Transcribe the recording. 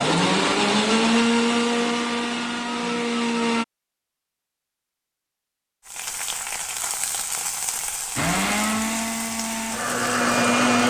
(no speech)